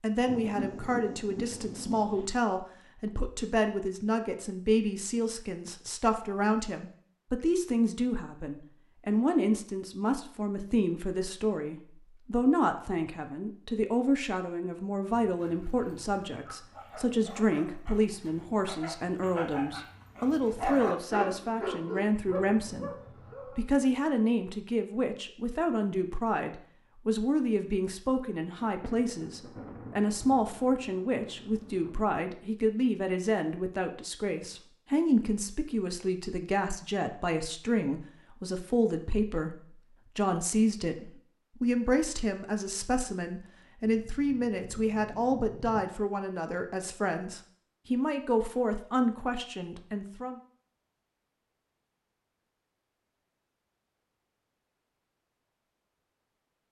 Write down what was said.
and then we had him carted to a distant small hotel and put to bed with his nuggets and baby sealskins stuffed around him. But these things do happen, and one instance must form a theme for this story, though not, thank heaven, to the overshadowing of more vital and important subjects, such as drink, policemen, horses, and earldoms. A little thrill of satisfaction ran through Remsen, because he had a name to give which, without undue pride, was worthy of being spoken in high places, and a small fortune which, with due pride, he could leave at his end without disgrace. Hanging conspicuously to the gas jet by a string was a folded paper. John seized it. We embraced him as a specimen, and in 3 minutes we had all but died for one another as friends. He might go forth unquestioned and thrown.